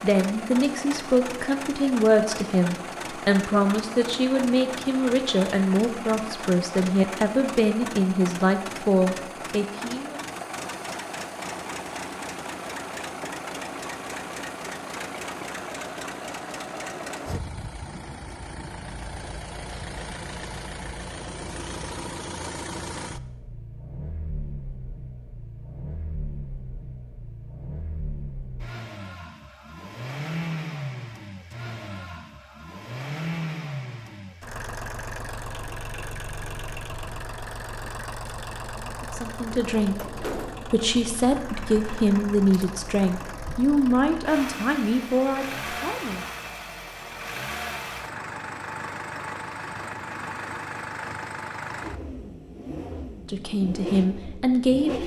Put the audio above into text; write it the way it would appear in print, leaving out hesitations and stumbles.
Then the Nixie spoke comforting words to him, and promised that she would make him richer and more prosperous than he had ever been in his life before. Something to drink, which she said would give him the needed strength. You might untie me, for I promise. Came to him and gave